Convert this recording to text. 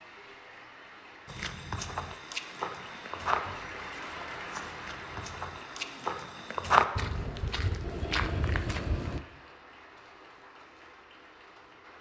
(no speech)